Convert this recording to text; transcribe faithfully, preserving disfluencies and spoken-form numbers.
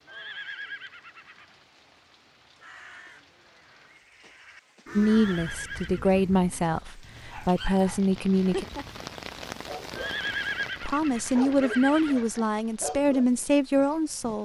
Needless to degrade myself by personally communicating. Promise, and you would have known he was lying and spared him and saved your own soul.